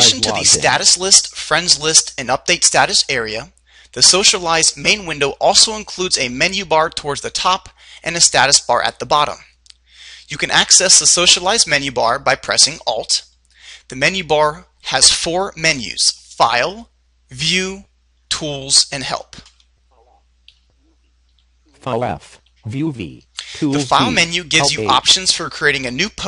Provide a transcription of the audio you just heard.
addition to the status list, friends list, and update status area, the Socialize main window also includes a menu bar towards the top and a status bar at the bottom. You can access the Socialize menu bar by pressing Alt. The menu bar has 4 menus: File, View, Tools, and Help. File F, View V, Tools. The File menu gives you options for creating a new post